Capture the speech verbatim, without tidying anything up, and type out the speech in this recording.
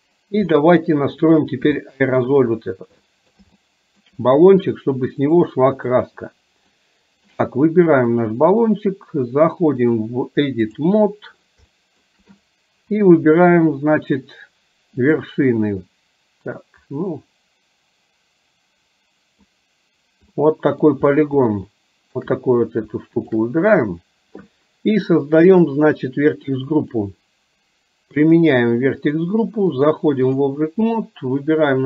И давайте настроим теперь аэрозоль вот этот баллончик, чтобы с него шла краска. Так, выбираем наш баллончик, заходим в Edit Mode и выбираем, значит, вершины. Так, ну, вот такой полигон, вот такую вот эту штуку выбираем и создаем, значит, Vertex группу. Применяем Vertex группу, заходим в Object Mode, выбираем